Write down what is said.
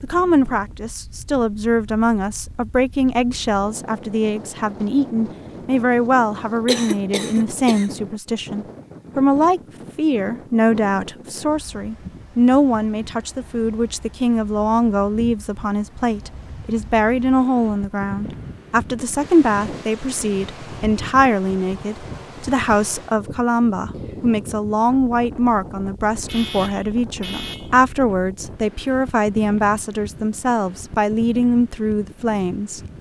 The common practice, still observed among us, of breaking eggshells after the eggs have been eaten may very well have originated in the same superstition. From a like fear, no doubt, of sorcery, no one may touch the food which the king of Loango leaves upon his plate. It is buried in a hole in the ground. After the second bath, they proceed, entirely naked, to the house of Kalamba, who makes a long white mark on the breast and forehead of each of them. Afterwards, they purify the ambassadors themselves by leading them through the flames.